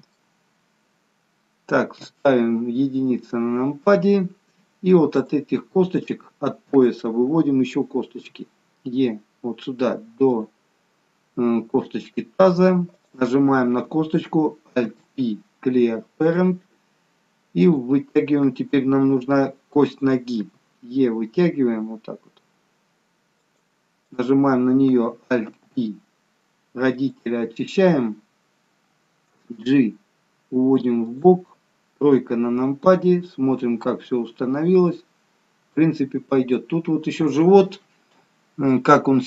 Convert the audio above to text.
Так, ставим единица на нампаде. И вот от этих косточек, от пояса, выводим еще косточки. Где? Вот сюда, до косточки таза. Нажимаем на косточку Alt-P, Clear Parent. И вытягиваем. Теперь нам нужна кость ноги. Е вытягиваем вот так вот. Нажимаем на нее Alt-P. Родителя очищаем. G уводим в бок. Тройка на нампаде. Смотрим, как все установилось. В принципе, пойдет. Тут вот еще живот. Как он